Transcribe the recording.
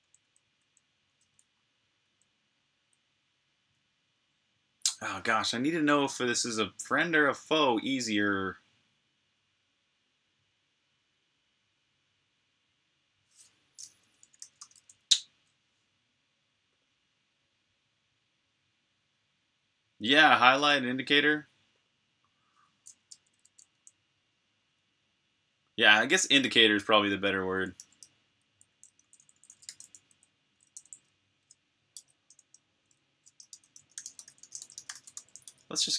Oh gosh, I need to know if this is a friend or a foe easier. Yeah, highlight indicator. Yeah, I guess indicator is probably the better word. Let's just